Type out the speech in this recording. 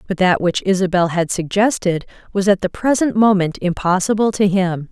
but that which Isabel had suggested was at the present moment impossible to him.